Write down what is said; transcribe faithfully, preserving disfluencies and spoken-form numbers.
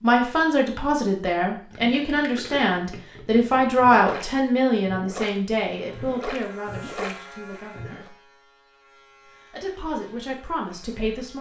My funds are deposited there, and you can understand that if I draw out ten million on the same day, it will appear rather strange to the governor. A deposit which I promised to pay this morning.